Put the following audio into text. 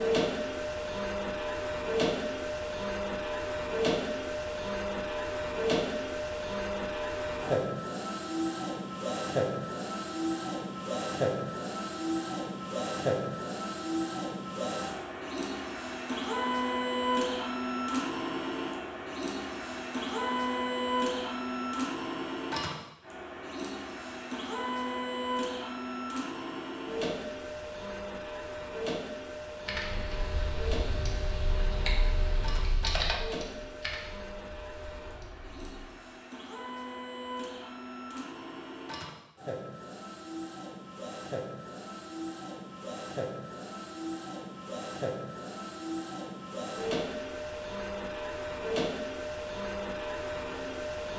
(no speech)